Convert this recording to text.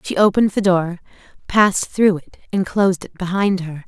She opened the door, passed through it, and closed it behind her.